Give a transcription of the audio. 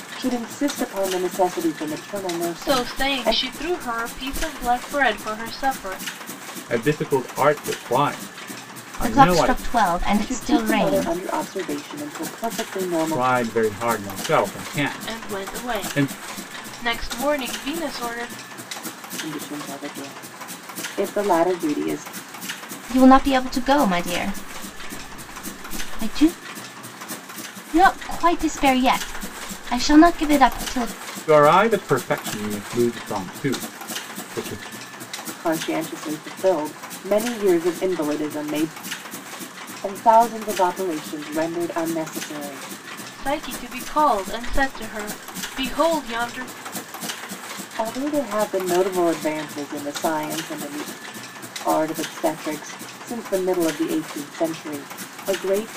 She'd insist upon the necessity for maternal nursing. So saying, she threw her a piece of black bread for her supper. A difficult art to climb. The clock struck 12, and it still rained. Under observation until perfectly normal. Tried very hard myself and can't. And went away. And next morning, Venus ordered conditions of it. If the latter duty is... You will not be able to go, my dear. I do not quite despair yet. I shall not give it up till... To arrive at perfection, you must lose a strong tooth, which is conscientiously fulfilled. Many years of invalidism made, and thousands of operations rendered unnecessary. Psyche to be called and said to her, "Behold yonder." Although there have been notable advances in the science and in the art of obstetrics since the middle of the 18th century, a great